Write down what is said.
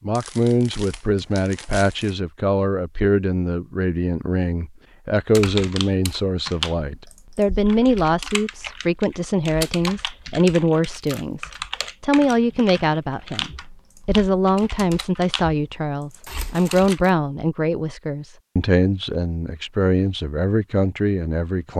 Mock moons with prismatic patches of color appeared in the radiant ring, echoes of the main source of light. There had been many lawsuits, frequent disinheritings, and even worse doings. Tell me all you can make out about him. It is a long time since I saw you, Charles. I'm grown brown and great whiskers. Contains an experience of every country and every climate.